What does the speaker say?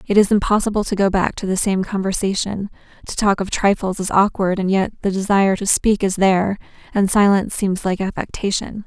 It is impossible to go back to the same conversation. To talk of trifles is awkward, and yet the desire to speak is there, and silence seems like affectation.